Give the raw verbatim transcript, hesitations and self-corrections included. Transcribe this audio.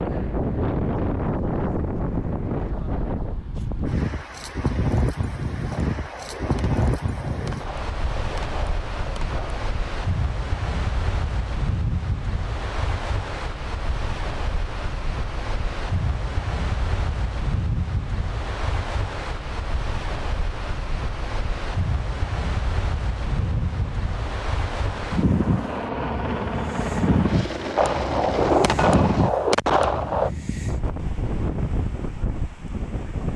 (no speech)